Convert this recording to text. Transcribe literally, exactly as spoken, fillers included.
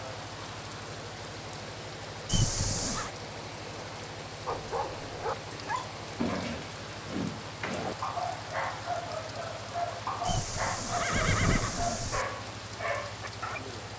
(no speech)